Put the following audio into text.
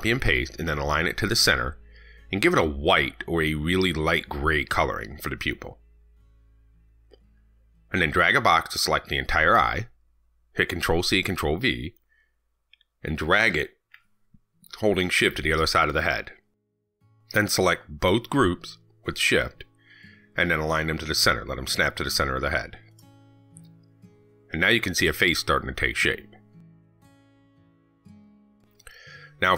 copy and paste, and then align it to the center, and give it a white or a really light gray coloring for the pupil. And then drag a box to select the entire eye, hit Ctrl-C, Ctrl-V, and drag it, holding Shift to the other side of the head. Then select both groups with Shift, and then align them to the center. Let them snap to the center of the head. And now you can see a face starting to take shape. Now